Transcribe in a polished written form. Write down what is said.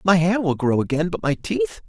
My hair will grow again, but my teeth?